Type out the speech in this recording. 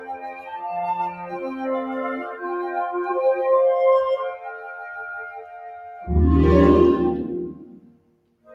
(no speech)